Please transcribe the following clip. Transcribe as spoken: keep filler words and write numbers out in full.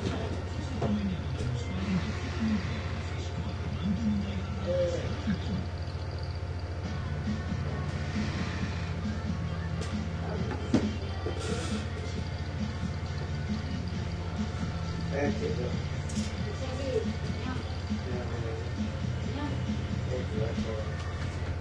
(no speech)